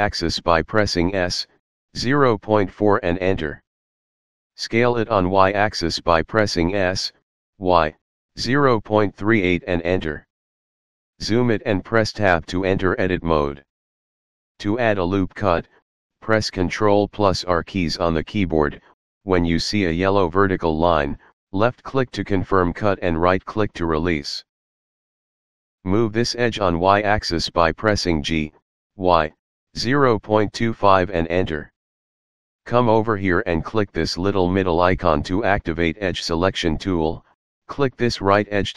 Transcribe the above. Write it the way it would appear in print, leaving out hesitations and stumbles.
axis by pressing S, 0.4 and enter. Scale it on Y-axis by pressing S, Y, 0.38 and enter. Zoom it and press Tab to enter edit mode. To add a loop cut, press Ctrl+R keys on the keyboard. When you see a yellow vertical line, left-click to confirm cut and right-click to release. Move this edge on Y-axis by pressing G, Y, 0.25 and enter. Come over here and click this little middle icon to activate Edge Selection tool. Click this right edge